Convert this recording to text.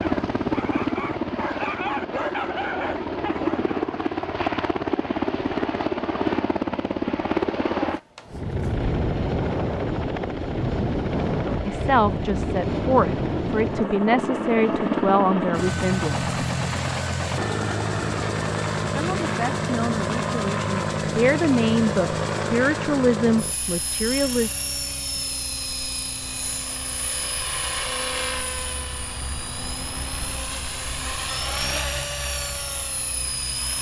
Itself just set forth for it to be necessary to dwell on their resemblance. Some of the best known belief solutions bear the names of spiritualism, materialism,